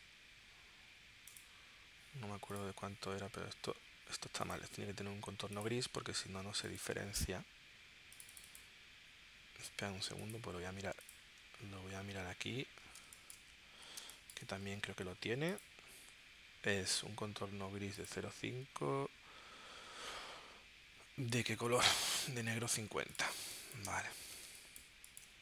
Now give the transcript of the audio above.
No me acuerdo de cuánto era, pero esto está mal. Tiene que tener un contorno gris porque si no, no se diferencia. Espera un segundo, pues lo voy a mirar aquí, que también creo que lo tiene. Es un contorno gris de 0,5. ¿De qué color? De negro 50. Vale.